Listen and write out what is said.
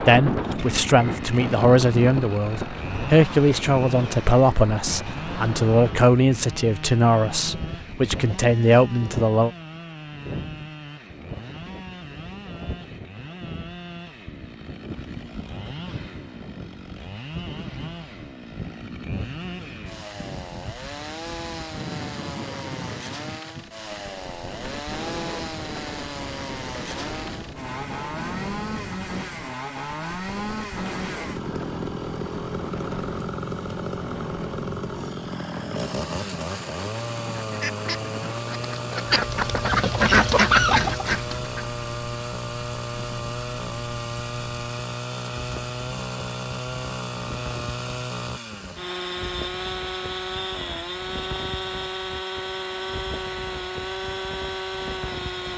Then, with strength to meet the horrors of the underworld, Hercules travelled on to Peloponnes and to the Laconian city of Taenarus, which contained the opening to the lower